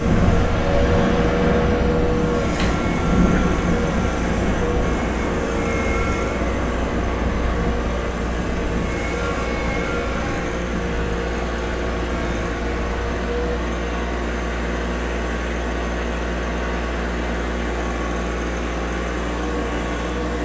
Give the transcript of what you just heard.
(no speech)